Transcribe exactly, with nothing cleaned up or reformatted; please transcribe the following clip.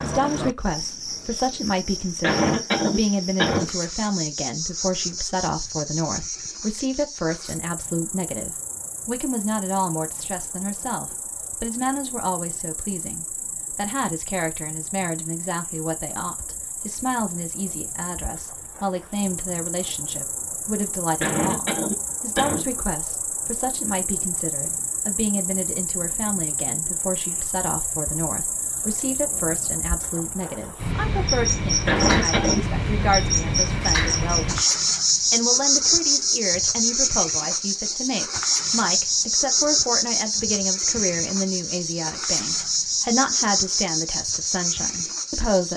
His daughter's request, for such it might be considered, of being admitted into her family again before she set off for the north, received at first an absolute negative. Wickham was not at all more distressed than herself, but his manners were always so pleasing, that had his character and his marriage been exactly what they ought, his smiles and his easy address, while they claimed their relationship, would have delighted them all. His daughter's request, for such it might be considered, of being admitted into her family again before she set off for the north, received at first an absolute negative. I prefer to think that His Majesty regards me as his friend and well-wisher, and will lend a courteous ear to any proposal I see fit to make. Mike, except for a fortnight at the beginning of his career in the New Asiatic Bank, had not had to stand the test of sunshine. Suppose that